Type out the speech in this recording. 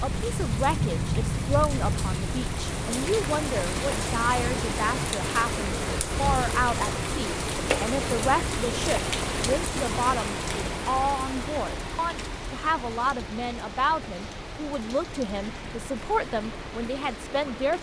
A piece of wreckage is thrown upon the beach, and you wonder what dire disaster happened far out at sea, and if the rest of the ship went to the bottom with all on board. Want to have a lot of men about him who would look to him to support them when they had spent their